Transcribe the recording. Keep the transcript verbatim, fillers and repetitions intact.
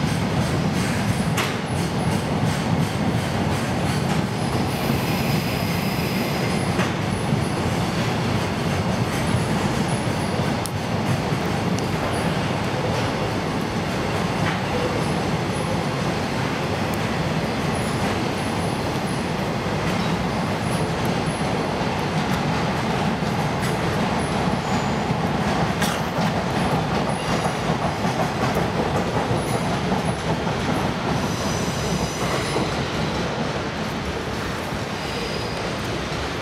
(no speech)